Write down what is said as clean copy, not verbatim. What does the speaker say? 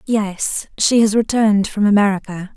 Yes, she has returned from America.